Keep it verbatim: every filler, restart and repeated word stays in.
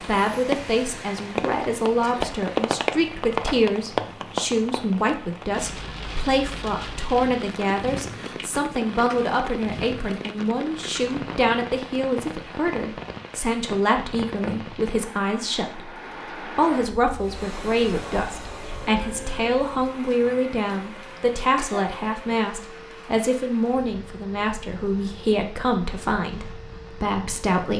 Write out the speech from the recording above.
Fab with a face as red as a lobster and streaked with tears, shoes white with dust, play frock torn at the gathers, something bundled up in her apron, and one shoe down at the heel as if it hurt her. Sancho laughed eagerly, with his eyes shut. All his ruffles were gray with dust, and his tail hung wearily down, the tassel at half-mast, as if in mourning for the master whom he had come to find. Bab stoutly